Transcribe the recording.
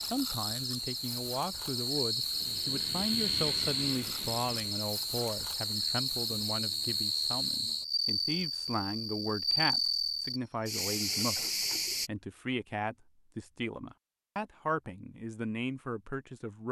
Sometimes, in taking a walk through the woods, you would find yourself suddenly sprawling on all fours, having trampled on one of Gibby's salmon. In thieves' slang, the word cat signifies a lady's muff, and to free a cat, to steal a muff. Cat harping is the name for a purchase of